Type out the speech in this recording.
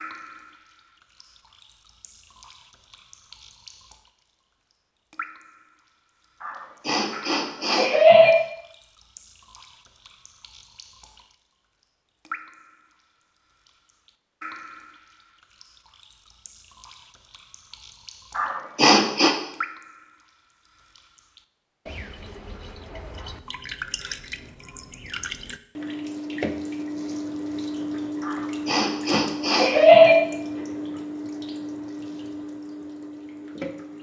(no speech)